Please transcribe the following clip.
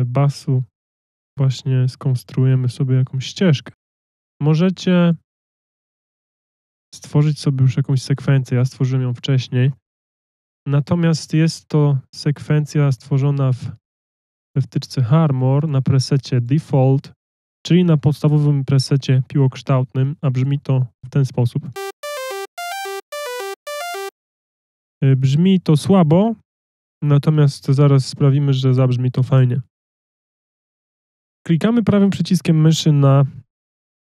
basu właśnie skonstruujemy sobie jakąś ścieżkę. Możecie stworzyć sobie już jakąś sekwencję. Ja stworzyłem ją wcześniej. Natomiast jest to sekwencja stworzona we wtyczce Harmor na presecie Default, czyli na podstawowym presecie piłokształtnym, a brzmi to w ten sposób. Brzmi to słabo, natomiast zaraz sprawimy, że zabrzmi to fajnie. Klikamy prawym przyciskiem myszy na